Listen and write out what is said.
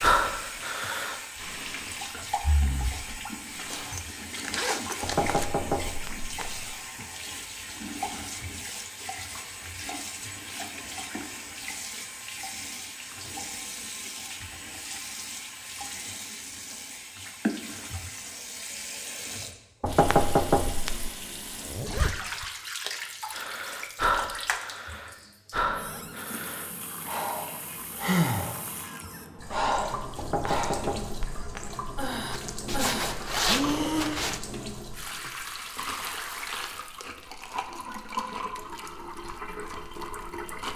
(no speech)